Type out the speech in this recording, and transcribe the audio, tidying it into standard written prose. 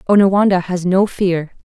Onawanda has no fear.